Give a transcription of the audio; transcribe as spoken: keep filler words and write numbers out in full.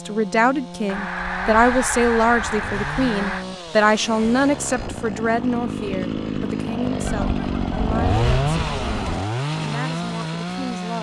redoubted king, that I will say largely for the queen, that I shall none accept for dread nor fear, but the king himself, and my